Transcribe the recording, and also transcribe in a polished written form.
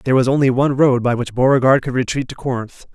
There was only one road by which Beauregard could retreat to Corinth,